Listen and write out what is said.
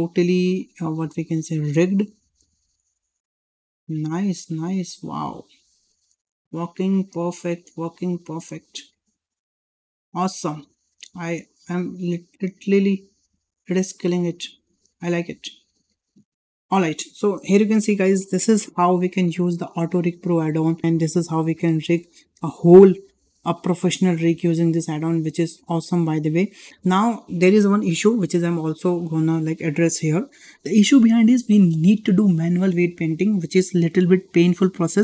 totally what we can say, rigged. Nice, nice. Wow, working perfect, working perfect. Awesome. I am literally, it is killing it. I like it. Alright, so here you can see guys, this is how we can use the Auto Rig Pro add-on, and this is how we can rig a professional rig using this add-on, which is awesome by the way. Now there is one issue which is I'm also gonna address here. The issue behind is we need to do manual weight painting, which is little bit painful process.